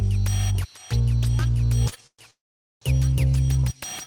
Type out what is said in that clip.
(no speech)